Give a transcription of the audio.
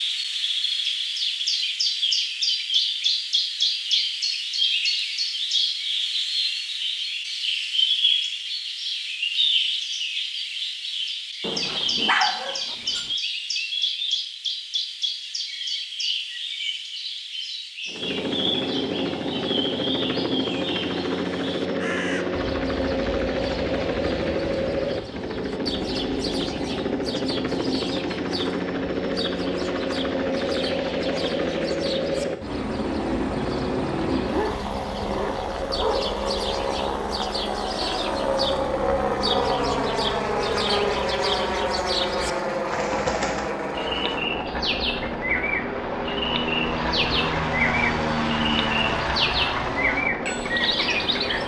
(no speech)